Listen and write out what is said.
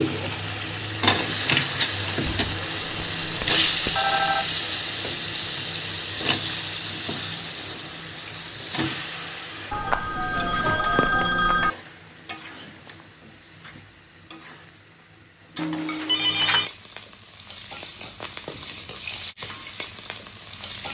(no speech)